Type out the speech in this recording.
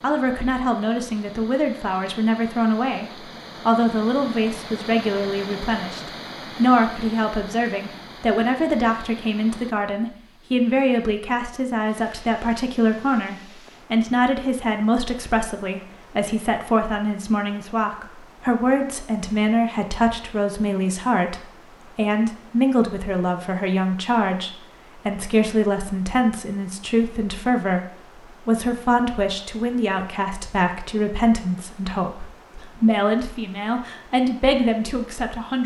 Oliver could not help noticing that the withered flowers were never thrown away, although the little vase was regularly replenished. Nor could he help observing that whenever the doctor came into the garden, he invariably cast his eyes up to that particular corner, and nodded his head most expressively as he set forth on his morning's walk. Her words and manner had touched Rose Maylie's heart, and, mingled with her love for her young charge, and scarcely less intense in its truth and fervor, was her fond wish to win the outcast back to repentance and hope. Male and female, and beg them to accept 100